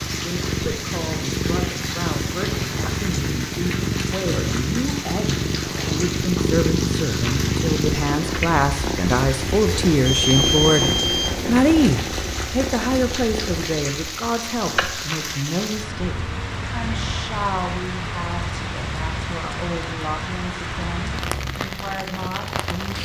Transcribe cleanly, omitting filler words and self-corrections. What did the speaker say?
They call running around breaking where you with conservative servant, filled with hands clasped and eyes full of tears, she implored, Marie, take the higher place for the day, and with God's help, make no mistake. And shall we have to get back to our old lodgings again? Inquired Maud.